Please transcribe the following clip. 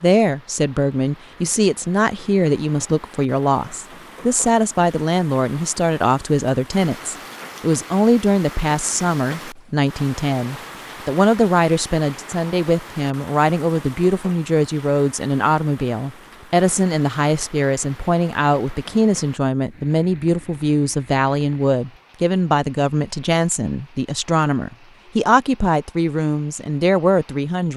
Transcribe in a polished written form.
"There," said Bergman, "you see it's not here that you must look for your loss." This satisfied the landlord, and he started off to his other tenants. It was only during the past summer, 1910, that one of the writers spent a Sunday with him riding over the beautiful New Jersey roads in an automobile, Edison in the highest spirits and pointing out with the keenest enjoyment the many beautiful views of valley and wood given by the government to Janssen, the astronomer. He occupied 3 rooms, and there were 300.